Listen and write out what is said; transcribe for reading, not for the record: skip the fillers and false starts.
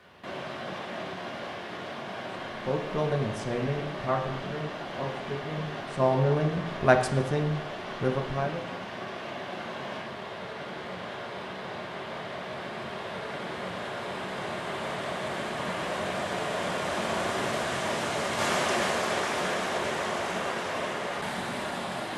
Boat building and sailing, carpentry, oak digging, sawmilling, blacksmithing, river pilot.